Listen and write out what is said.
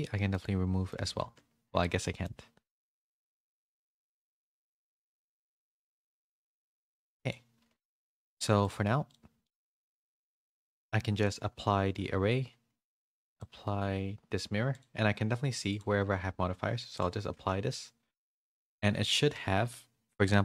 I can definitely remove as well. Well, I guess I can't. Okay. So for now, I can just apply the array, apply this mirror, and I can definitely see wherever I have modifiers. So I'll just apply this, and it should have, for example,